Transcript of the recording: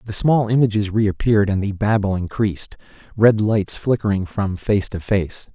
The small images reappeared and the babble increased, red lights flickering from face to face.